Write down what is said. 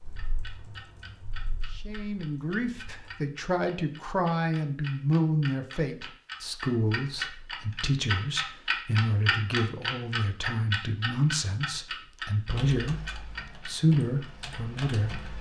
Shame and grief, they tried to cry and bemoan their fate. Schools and teachers, in order to give all their time to nonsense and pleasure, sooner or later